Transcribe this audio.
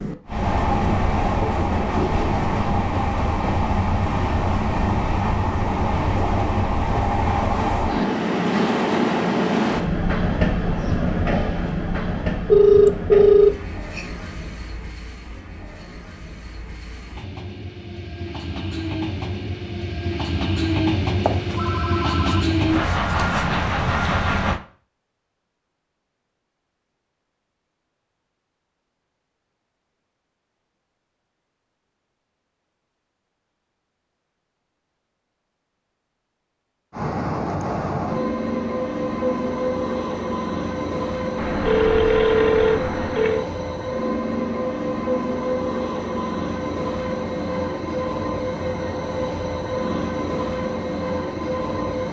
(no speech)